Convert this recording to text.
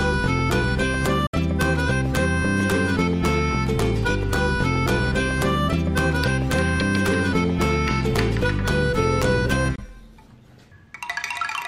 (no speech)